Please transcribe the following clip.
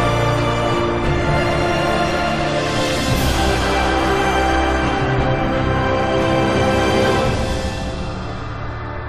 (no speech)